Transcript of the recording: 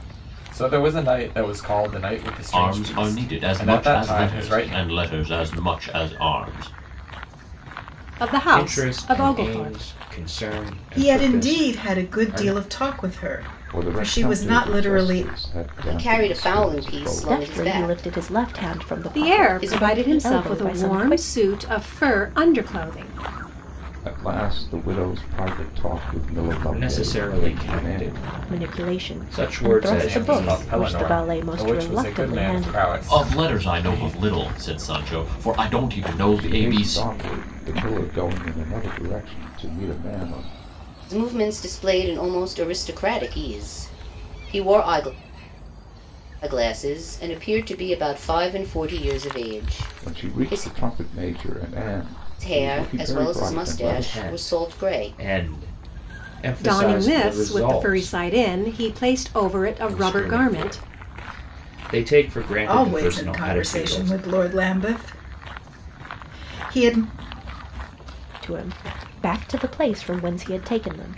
So there was a night that was called the Night with the Strange Beast. Arms are needed as much as letters, and letters as much as arms. Of the house of Oglethorpe. Concern, he had indeed had a good deal of talk with her, for she was not literally... He carried a fowling piece along his back. He lifted his left hand from the air provided himself with a warm suit of fur underclothing. At last, the widow's private talk with Miller necessarily connected. Manipulation. Such words as the books, which the valet most reluctantly handed. Of letters I know of little, said Sancho, for I don't even know the ABC. The Miller going in another direction to meet a man of... His movements displayed an almost aristocratic ease. He wore eyeglasses and appeared to be about 45 years of age. When she reached the trumpet major and Anne... His hair, as well as his mustache, was salt gray. Donning this with the furry side in, he placed over it a rubber garment. They take for granted always in conversation with Lord Lambeth. He had... to him, back to the place from whence he had taken them.